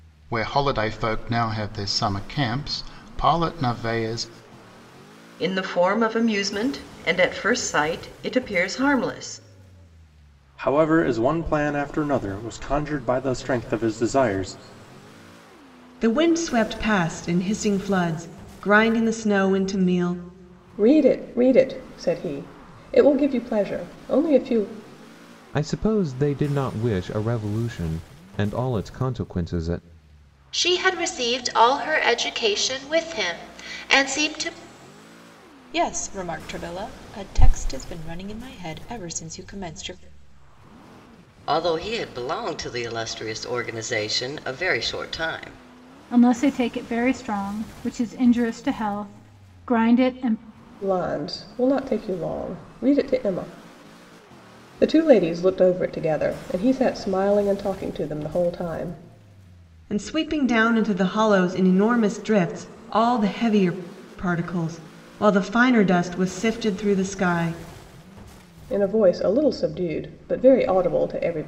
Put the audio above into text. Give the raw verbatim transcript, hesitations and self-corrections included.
Where holiday folk now have their summer camps, Pilot Narvaez. In the form of amusement, and at first sight, it appears harmless. However, as one plan after another was conjured by the strength of his desires, the wind swept past in hissing floods, grinding the snow into meal. Read it, read it, said he. It will give you pleasure. Only a few. I suppose they did not wish a revolution and all its consequences at. She had received all her education with him, and seemed to. Yes, remarked Travilla, a text has been running in my head ever since you commenced your. Although he had belonged to the illustrious organization a very short time. Unless they take it very strong, which is injurious to health, grind it and. Lines will not take you long. Read it to Emma. The two ladies looked over it together, and he sat smiling and talking to them the whole time. And sweeping down into the hollows in enormous drifts all the heavier particles, while the finer dust was sifted through the sky. In a voice a little subdued, but very audible to everybody.